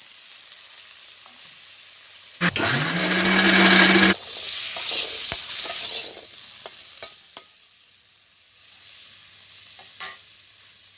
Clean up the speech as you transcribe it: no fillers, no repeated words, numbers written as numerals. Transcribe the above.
(no speech)